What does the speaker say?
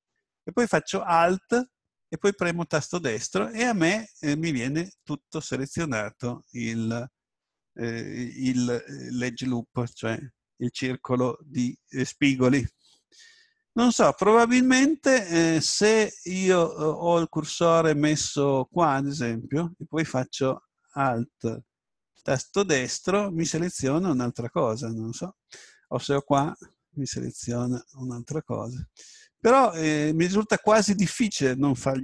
e poi faccio Alt e poi premo tasto destro e a me mi viene tutto selezionato il edge loop, cioè il circolo di spigoli. Non so, probabilmente se io ho il cursore messo qua, ad esempio, e poi faccio Alt, tasto destro, mi seleziona un'altra cosa, non so. O se ho qua, mi seleziona un'altra cosa. Però mi risulta quasi difficile non fargli